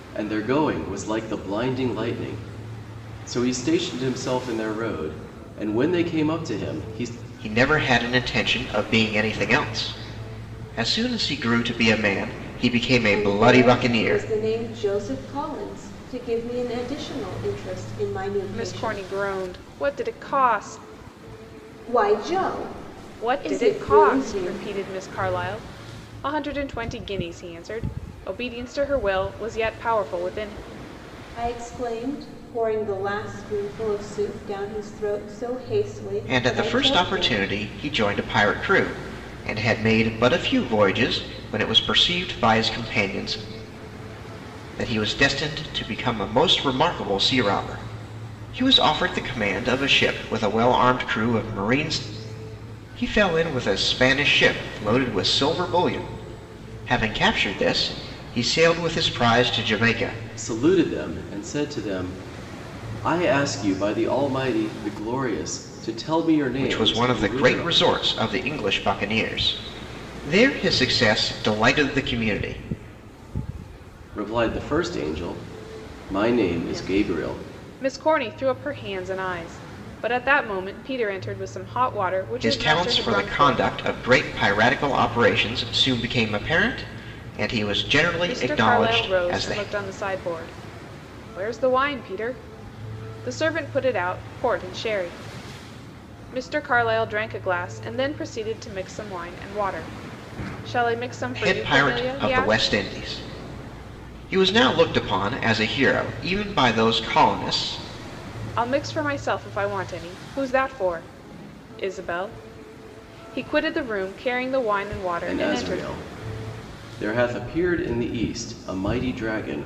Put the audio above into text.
and their going was like the blinding lightning. So he stationed himself in their road, and when they came up to him, he never had an intention of being anything else. As soon as he grew to be a man, he became a bloody buccaneer. Is the name Joseph Collins to give me an additional interest in my new patient. Miss Corny groaned. What did it cost? Why, Joe. What did it cost? Repeated Miss Carlyle. 120 guineas, he answered. Obedience to her will was yet powerful within him. I exclaimed, pouring the last spoonful of soup down his throat so hastily. And at the first opportunity, he joined a pirate crew, and had made but a few voyages when it was perceived by his companions that he was destined to become a most remarkable sea robber. He was offered the command of a ship with a well-armed crew of marines. He fell in with a Spanish ship loaded with silver bullion. Having captured this, he sailed with his prize to Jamaica, saluted them, and said to them, I ask you by the Almighty, the Glorious, to tell me your name. Which was one of the great resorts of the English buccaneers. There his success delighted the community. Replied the first angel, My name is Gabriel. Miss Corny threw up her hands and eyes. But at that moment Peter entered with some hot water, which his talents for the conduct of great piratical operations soon became apparent, and he was generally acknowledged as the... Mr. Carlyle rose and looked on the sideboard. Where's the wine, Peter? The servant put it out, port and sherry. Mr. Carlyle drank a glass, and then proceeded to mix some wine and water. Shall I mix some for you, Cornelia? Head pirate of the West Indies. He was now looked upon as a hero, even by those colonists. I'll mix for myself if I want any. Who's that for? Isabel. He quitted the room, carrying the wine and water, and entered. There hath appeared in the east a mighty dragon,